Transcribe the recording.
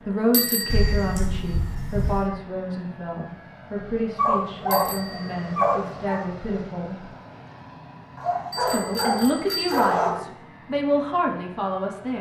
The rose did caper on her cheek, her bodice rose and fell, her pretty speech like drunken men, did stagger pitiful. Go and look at the arrivals. They will hardly follow us there.